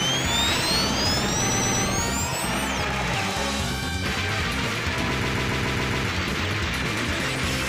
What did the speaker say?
(no speech)